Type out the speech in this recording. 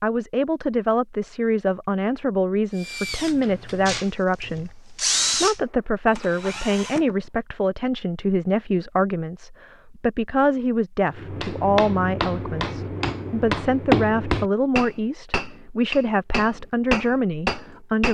I was able to develop this series of unanswerable reasons for 10 minutes without interruption. Not that the professor was paying any respectful attention to his nephew's arguments, but because he was deaf to all my eloquence. But sent the raft a little more east, we should have passed under Germany, under